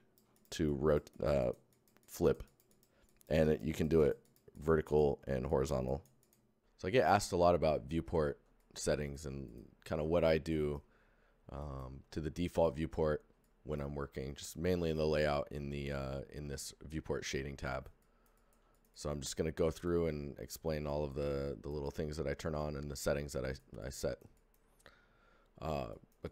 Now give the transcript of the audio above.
to flip, and you can do it vertical and horizontal. So I get asked a lot about viewport settings and kind of what I do to the default viewport when I'm working, just mainly in the layout in this viewport shading tab. So I'm just going to go through and explain all of the little things that I turn on and the settings that I set. A